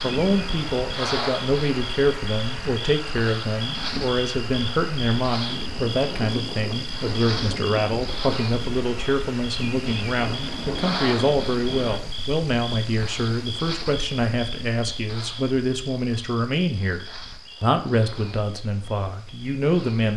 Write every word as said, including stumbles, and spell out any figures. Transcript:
Alone people, as have got nobody to care for them, or take care of them, or as have been hurt in their mind, or that kind of thing, observed Mister Rattle, plucking up a little cheerfulness and looking round. The country is all very well. Well now, my dear sir, the first question I have to ask is, whether this woman is to remain here. Not rest with Dodson and Fogg. You know the men